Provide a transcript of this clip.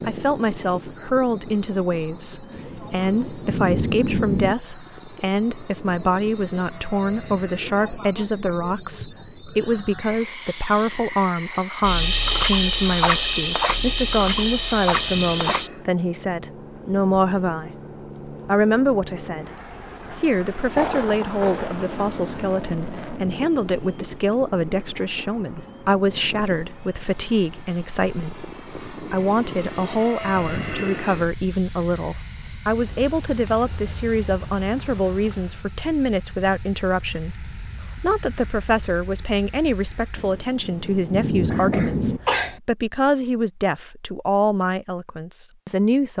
I felt myself hurled into the waves, and if I escaped from death, and if my body was not torn over the sharp edges of the rocks, it was because the powerful arm of Hans came to my rescue. Mr. Thornton was silent for a moment. Then he said, "No more have I. I remember what I said." Here the professor laid hold of the fossil skeleton and handled it with the skill of a dexterous showman. I was shattered with fatigue and excitement. I wanted a whole hour to recover even a little. I was able to develop this series of unanswerable reasons for 10 minutes without interruption. Not that the professor was paying any respectful attention to his nephew's arguments, but because he was deaf to all my eloquence. The new thought